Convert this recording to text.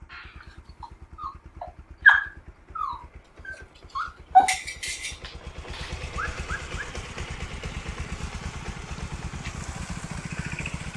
(no speech)